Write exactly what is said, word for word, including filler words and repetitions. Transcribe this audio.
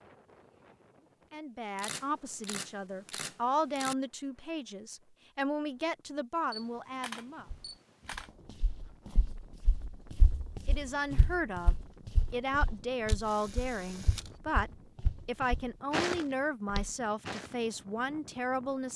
and bad opposite each other, all down the two pages. And when we get to the bottom, we'll add them up. It is unheard of. It outdares all daring. But if I can only nerve myself to face one terrible necessity,